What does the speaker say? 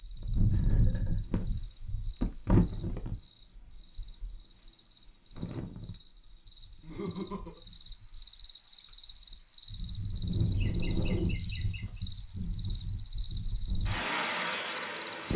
(no speech)